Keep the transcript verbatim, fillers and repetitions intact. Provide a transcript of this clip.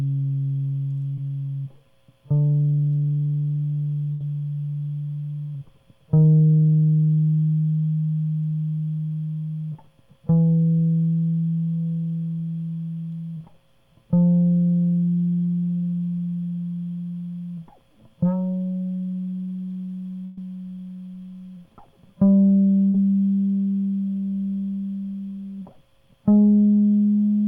(no speech)